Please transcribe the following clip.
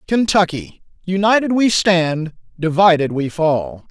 Kentucky. United we stand, divided we fall.